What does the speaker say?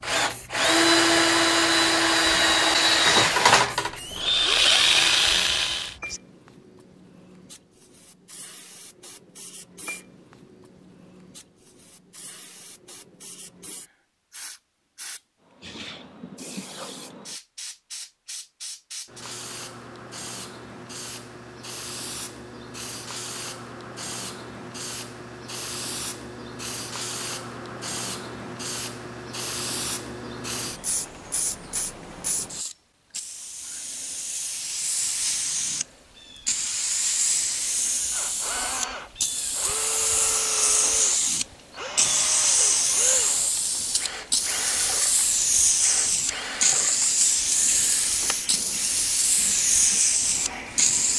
(no speech)